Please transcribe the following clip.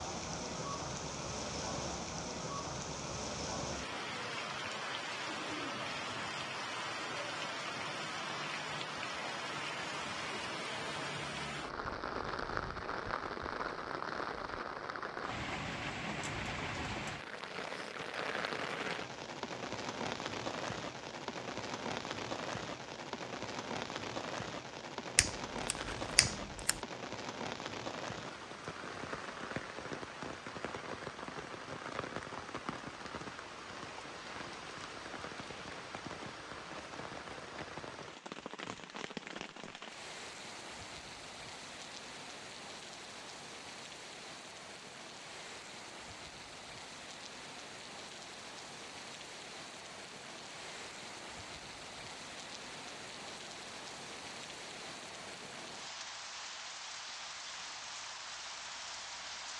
(no speech)